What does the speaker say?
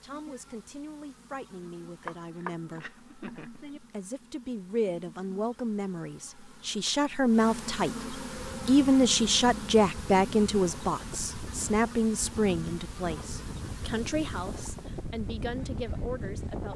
Tom was continually frightening me with it, I remember. As if to be rid of unwelcome memories, she shut her mouth tight, even as she shut Jack back into his box, snapping the spring into place. Country house, and begun to give orders about